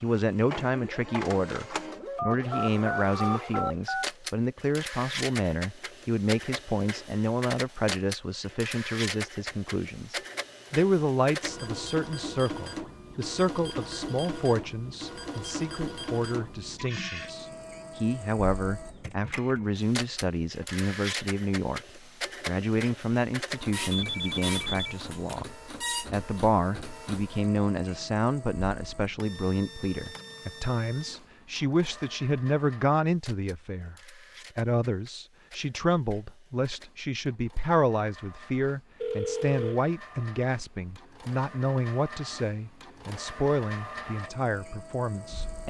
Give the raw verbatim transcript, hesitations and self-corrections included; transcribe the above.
He was at no time a tricky orator, nor did he aim at rousing the feelings, but in the clearest possible manner he would make his points, and no amount of prejudice was sufficient to resist his conclusions. They were the lights of a certain circle, the circle of small fortunes and secret order distinctions. He, however, afterward resumed his studies at the University of New York. Graduating from that institution, he began the practice of law. At the bar, he became known as a sound but not especially brilliant pleader. At times, she wished that she had never gone into the affair. At others, she trembled lest she should be paralyzed with fear and stand white and gasping, not knowing what to say, and spoiling the entire performance.